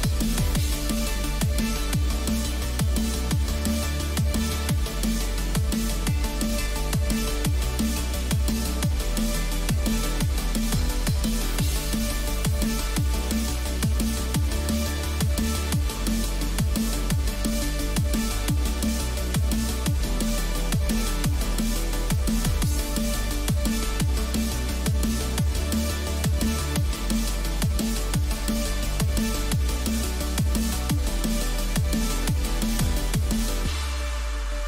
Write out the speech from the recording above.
(no speech)